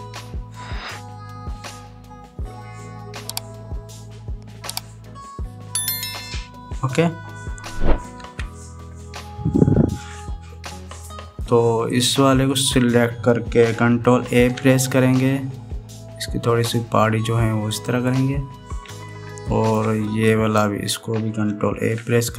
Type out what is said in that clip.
okay, तो इस वाले को सिलेक्ट करके कंट्रोल ए प्रेस करेंगे, इसकी थोड़ी सी पहाड़ी जो है वो इस तरह करेंगे, और ये वाला भी, इसको भी कंट्रोल ए प्रेस